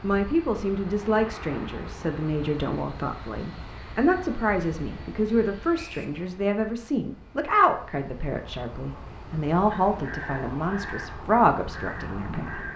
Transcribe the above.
"My people seem to dislike strangers," said the major domo thoughtfully, "and that surprises me, because you are the first strangers they have ever seen." "Look out!" cried the parrot sharply, and they all halted to find a monstrous frog obstructing their path.